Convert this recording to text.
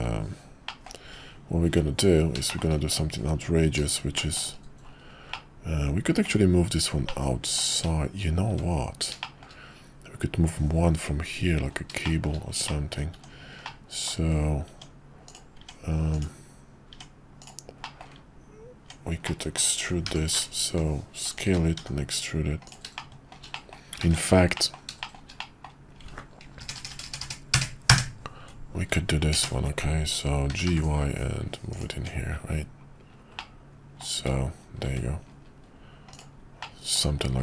what we're going to do is we're going to do something outrageous, which is we could actually move this one outside. You know what? We could move one from here, like a cable or something. So we could extrude this. So scale it and extrude it. In fact, we could do this one, okay? So GUI and move it in here, right? So there you go. Something like